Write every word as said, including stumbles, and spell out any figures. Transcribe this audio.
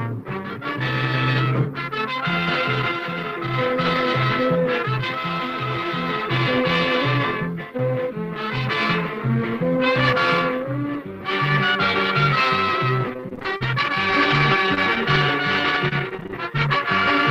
(no speech)